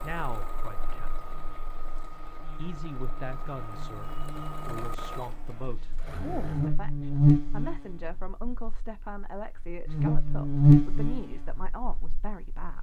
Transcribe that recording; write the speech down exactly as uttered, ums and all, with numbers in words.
Now, cried the captain. Easy with that gun, sir, or you'll swamp the boat. Oh, effect. A messenger from Uncle Stepan Alexievich galloped up with the news that my aunt was very bad.